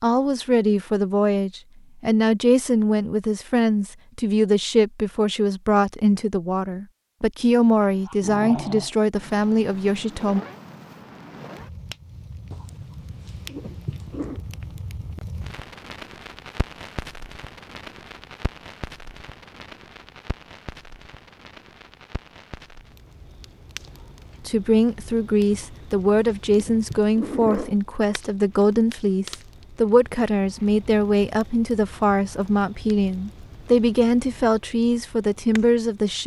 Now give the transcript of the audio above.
All was ready for the voyage, and now Jason went with his friends to view the ship before she was brought into the water. But Kiyomori, desiring to destroy the family of Yoshitomo, to bring through Greece the word of Jason's going forth in quest of the Golden Fleece, the woodcutters made their way up into the forests of Mount Pelion. They began to fell trees for the timbers of the ship.